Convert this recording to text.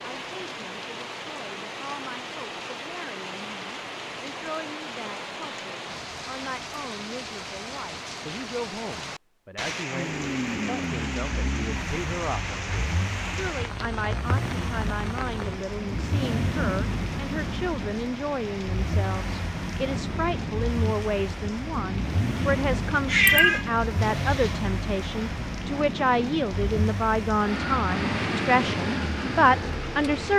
I hate him for destroying all my hopes of marrying him and throwing me back helpless on my own miserable life. So he drove home, but as he went, he thought to himself that he would pay her off one day. Surely I might occupy my mind a little in seeing her and her children enjoying themselves. It is frightful in more ways than one, for it has come straight out of that other temptation to which I yielded in the bygone time, discretion, but under certain